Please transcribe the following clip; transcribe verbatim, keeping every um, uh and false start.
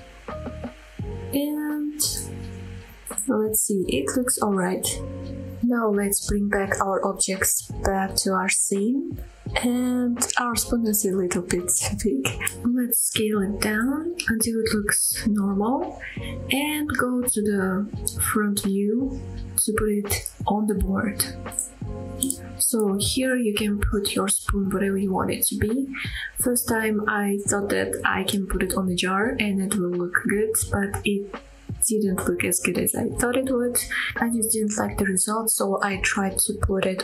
And let's see, it looks alright. Now let's bring back our objects back to our scene. And our spoon is a little bit big. Let's scale it down until it looks normal and go to the front view to put it on the board. So here you can put your spoon whatever you want it to be. First time I thought that I can put it on the jar and it will look good, but it didn't look as good as I thought it would. I just didn't like the result, so I tried to put it